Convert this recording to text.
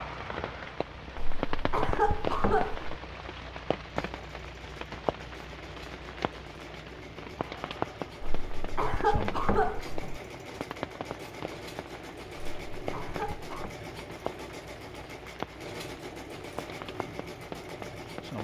(no speech)